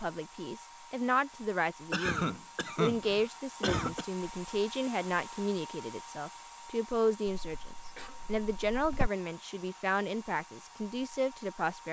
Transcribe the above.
public peace, if not to the rights of the Union, would engage the citizens to whom the contagion had not communicated itself to oppose the insurgents, and if the general government should be found in practice conducive to the prosperity